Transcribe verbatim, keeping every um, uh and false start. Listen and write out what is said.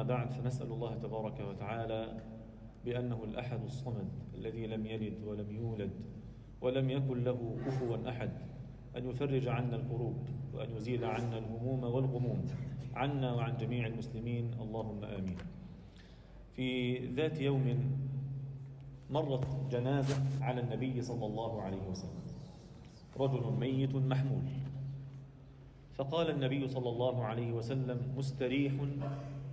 بعد، فنسأل الله تبارك وتعالى بأنه الأحد الصمد الذي لم يلد ولم يولد ولم يكن له كفوا أحد أن يفرج عنا الكروب وأن يزيل عنا الهموم والغموم عنا وعن جميع المسلمين، اللهم آمين. في ذات يوم مرت جنازة على النبي صلى الله عليه وسلم، رجل ميت محمول، فقال النبي صلى الله عليه وسلم: مستريح